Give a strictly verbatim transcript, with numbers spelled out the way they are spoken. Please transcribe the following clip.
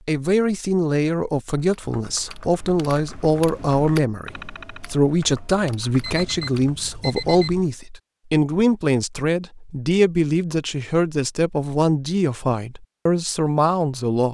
A very thin layer of forgetfulness often lies over our memory, through which at times we catch a glimpse of all beneath it. In Gwynplaine's thread, Dia believed that she heard the step of one deified. Hers surmounts the law.